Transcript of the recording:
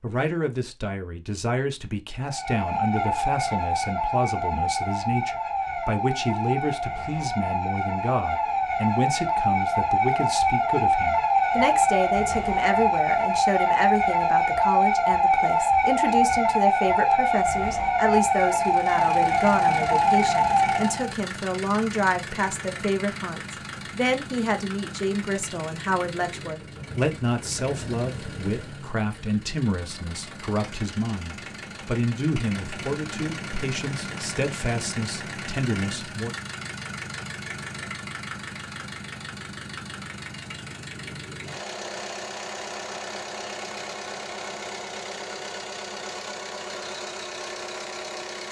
The writer of this diary desires to be cast down under the facilness and plausibleness of his nature, by which he labors to please men more than God, and whence it comes that the wicked speak good of him. The next day they took him everywhere and showed him everything about the college and the place, introduced him to their favorite professors, at least those who were not already gone on their vacations, and took him for a long drive past their favorite haunts. Then he had to meet Jane Bristol and Howard Letchworth. Let not self-love, wit, craft, and timorousness corrupt his mind, but endue him with fortitude, patience, steadfastness, tenderness,